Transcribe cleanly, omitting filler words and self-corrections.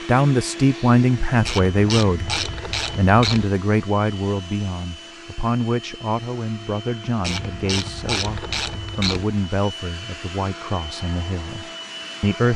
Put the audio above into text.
Down the steep winding pathway they rode, and out into the great wide world beyond, upon which Otto and Brother John had gazed so often from the wooden belfry of the White Cross on the hill. The earth